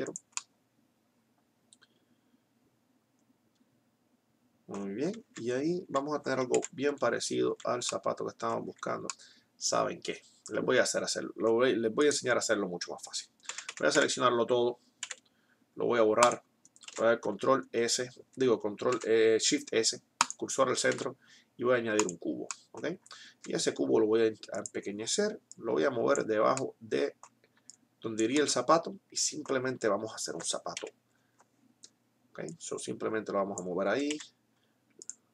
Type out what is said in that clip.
Muy bien, y ahí vamos a tener algo bien parecido al zapato que estábamos buscando. ¿Saben qué? Les voy a enseñar a hacerlo mucho más fácil. Voy a seleccionarlo todo, lo voy a borrar, voy a dar control Shift S, cursor al centro y voy a añadir un cubo, ¿ok? Y ese cubo lo voy a empequeñecer, lo voy a mover debajo de donde iría el zapato y simplemente vamos a hacer un zapato, ¿ok? Simplemente lo vamos a mover ahí.